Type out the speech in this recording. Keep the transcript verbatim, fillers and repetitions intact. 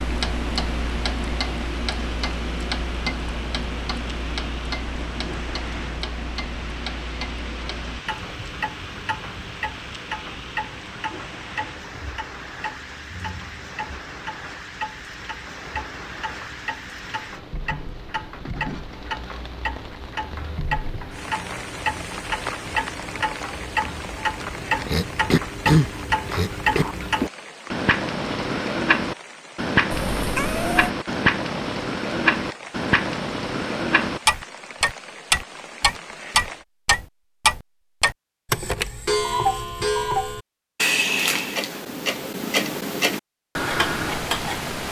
(no speech)